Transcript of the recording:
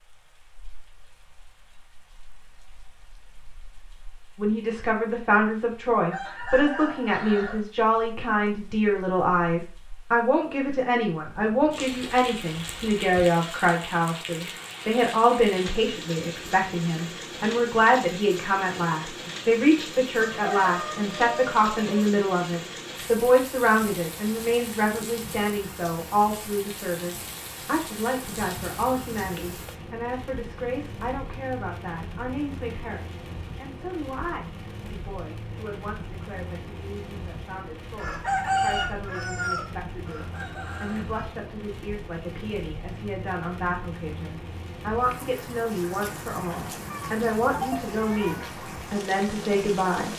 when he discovered the founders of Troy, but is looking at me with his jolly, kind, dear little eyes. "I won't give it to anyone. I won't give you anything," Snegiryov cried callously. They had all been impatiently expecting him, and were glad that he had come at last. They reached the church at last, and set the coffin in the middle of it. The boys surrounded it, and remained reverently standing so all through the service. "I should like to die for all humanity, and as for disgrace, I don't care about that. Our names may perish." "And so do I," the boy, who had once declared that he believed he had founded Troy, cried suddenly and unexpectedly, and he blushed up to his ears like a peony, as he had done on that occasion. "I want to get to know you once for all, and I want you to know me, and then to say goodbye."